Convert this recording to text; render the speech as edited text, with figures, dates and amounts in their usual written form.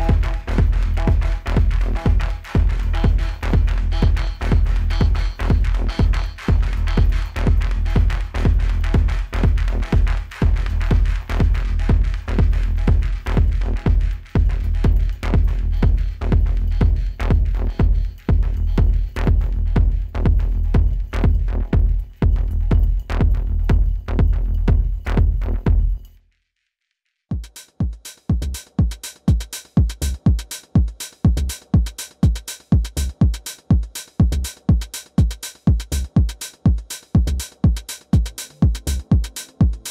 (no speech)